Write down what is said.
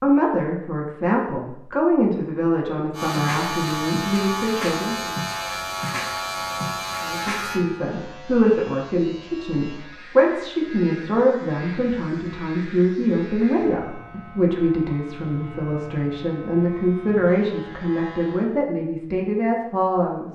A mother, for example, going into the village on a summer afternoon leaves her children. Susan, who is at work in the kitchen, whence she can observe them from time to time through the open window, which we deduce from this illustration, and the considerations connected with it may be stated as follows.